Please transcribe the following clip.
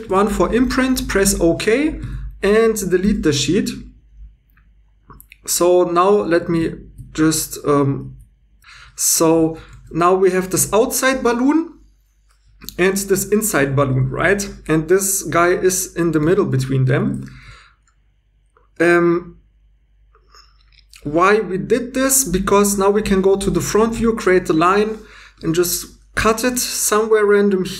one for imprint, press OK and delete the sheet. So now let me just, so now we have this outside balloon and this inside balloon, right? And this guy is in the middle between them. Why we did this? Because now we can go to the front view, create a line and just cut it somewhere random